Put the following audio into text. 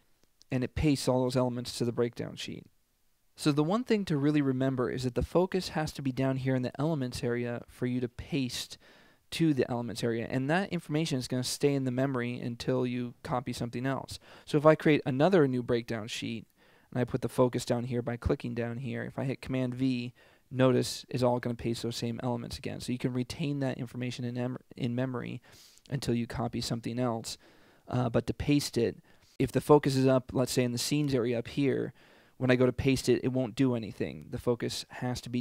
and it pastes all those elements to the breakdown sheet. So the one thing to really remember is that the focus has to be down here in the elements area for you to paste to the elements area, and that information is going to stay in the memory until you copy something else. So if I create another new breakdown sheet and I put the focus down here by clicking down here, if I hit Command V, notice it's all going to paste those same elements again. So you can retain that information in memory until you copy something else. But to paste it, if the focus is up, let's say in the scenes area up here, when I go to paste it, it won't do anything. The focus has to be